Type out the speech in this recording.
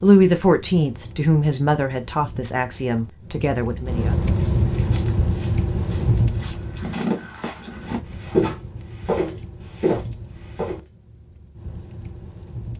Louis XIV, to whom his mother had taught this axiom, together with many others.